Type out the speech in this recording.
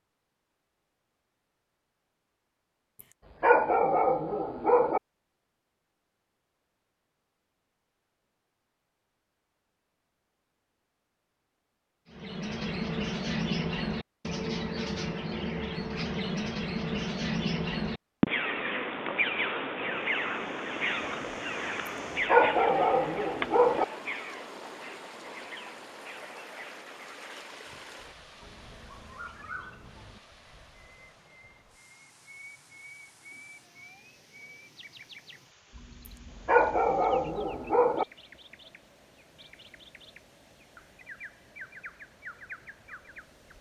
(no speech)